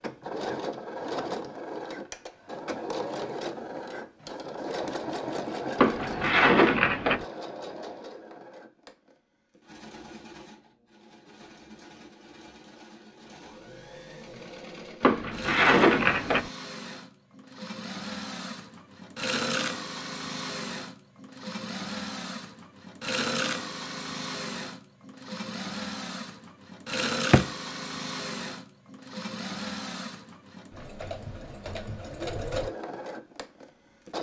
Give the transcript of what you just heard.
(no speech)